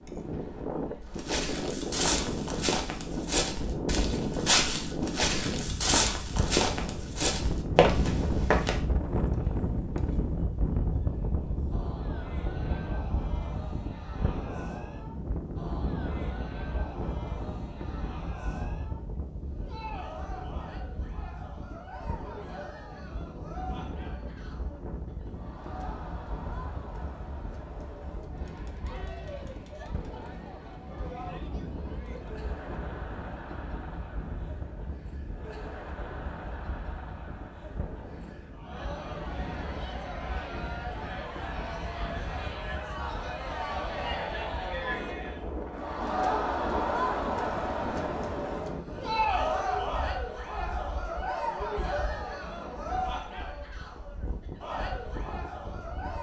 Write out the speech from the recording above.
(no speech)